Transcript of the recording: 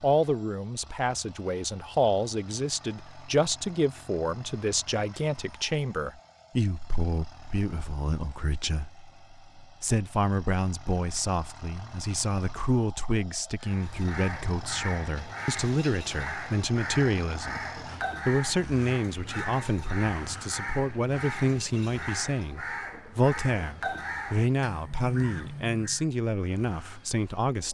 All the rooms, passageways, and halls existed just to give form to this gigantic chamber. "You poor, beautiful little creature," said Farmer Brown's boy softly as he saw the cruel twigs sticking through Redcoat's shoulder. To literature than to materialism. There were certain names which he often pronounced to support whatever things he might be saying. Voltaire, Raynal, Parny, and, singularly enough, St. Augustine.